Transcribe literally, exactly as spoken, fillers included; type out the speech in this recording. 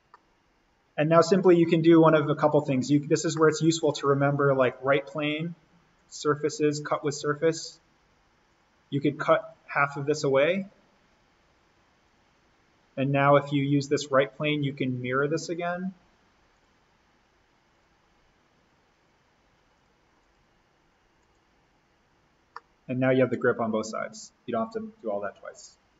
And now simply you can do one of a couple things. You, this is where it's useful to remember like right plane, surfaces, cut with surface. You could cut half of this away. And now if you use this right plane, you can mirror this again. And now you have the grip on both sides. You don't have to do all that twice.